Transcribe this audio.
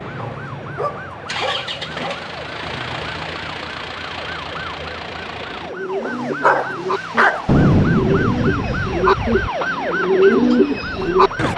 (no speech)